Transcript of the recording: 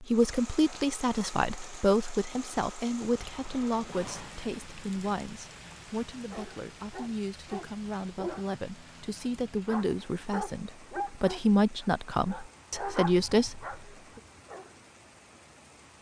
He was completely satisfied, both with himself and with Captain Lockwood's taste in wines. Morton the butler often used to come round about 11 to see that the windows were fastened. "But he might not come," said Eustace.